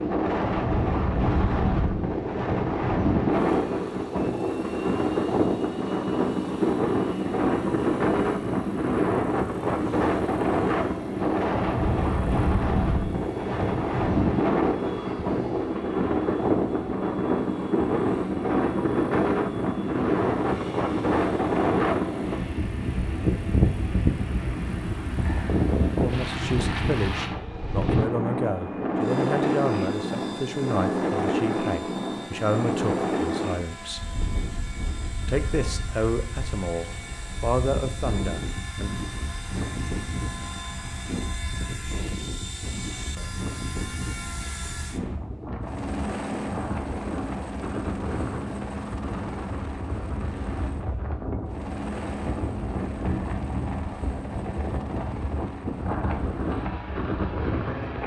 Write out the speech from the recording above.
Massachusetts village, not so long ago, she then had to young man a sacrificial knife from the cheap hay, which Homer took in silence. Take this, O Atamor, father of thunder,